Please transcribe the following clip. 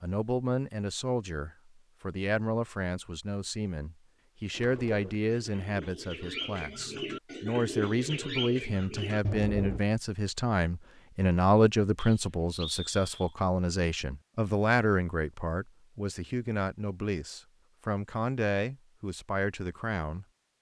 A nobleman and a soldier, for the Admiral of France was no seaman, he shared the ideas and habits of his class. Nor is there reason to believe him to have been in advance of his time in a knowledge of the principles of successful colonization. Of the latter, in great part, was the Huguenot noblesse, from Condé, who aspired to the crown,